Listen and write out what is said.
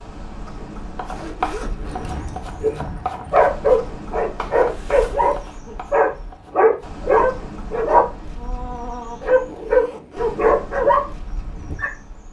(no speech)